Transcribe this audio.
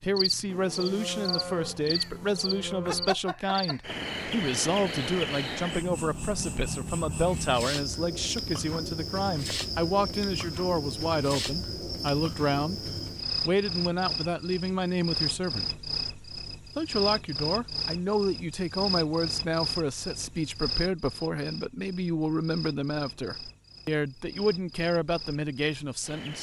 Here we see resolution in the first stage, but resolution of a special kind. He resolved to do it like jumping over a precipice or from a bell tower, and his legs shook as he went to the crime. I walked in as your door was wide open. I looked round, waited and went out without leaving my name with your servant. Don't you lock your door? I know that you take all my words now for a set speech prepared beforehand, but maybe you will remember them after. That you wouldn't care about the mitigation of sentence.